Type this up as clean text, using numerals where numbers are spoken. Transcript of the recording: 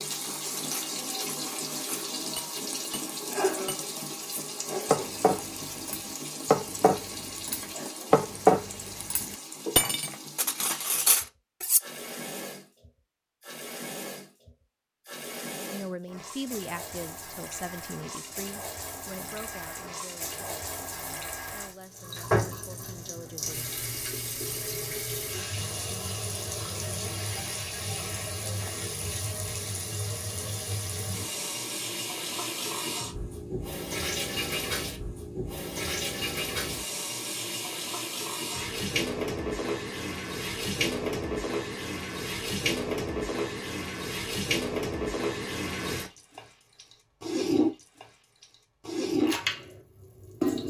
Remained feebly active till 1783, when it broke out in various no less than 114 villages were